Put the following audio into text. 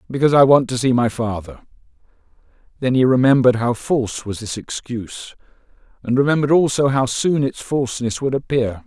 "Because I want to see my father." Then he remembered how false was this excuse, and remembered also how soon its falseness would appear.